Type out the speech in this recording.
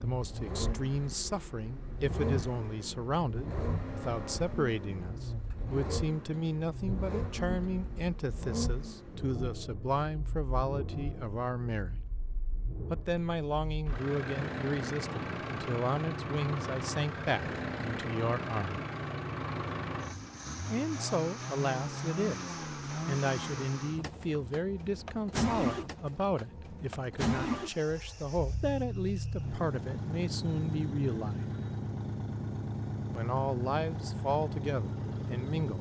the most extreme suffering, if it is only surrounded, without separating us, would seem to me nothing but a charming antithesis to the sublime frivolity of our marriage. But then my longing grew again irresistible, until on its wings I sank back into your arms. And so, alas, it is, and I should indeed feel very disconsolate about it, if I could not cherish the hope that at least a part of it may soon be realized. When all lives fall together and mingle